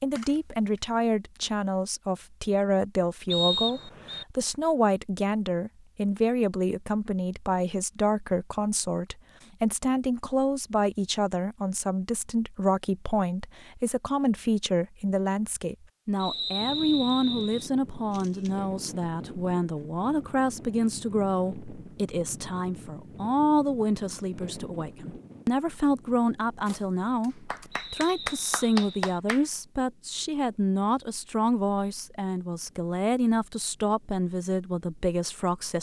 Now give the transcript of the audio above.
In the deep and retired channels of Tierra del Fuego, the snow-white gander, invariably accompanied by his darker consort, and standing close by each other on some distant rocky point, is a common feature in the landscape. Now, everyone who lives in a pond knows that when the watercress begins to grow, it is time for all the winter sleepers to awaken. Never felt grown up until now. Tried to sing with the others, but she had not a strong voice and was glad enough to stop and visit with the biggest frog sister.